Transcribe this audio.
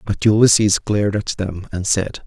But Ulysses glared at them and said,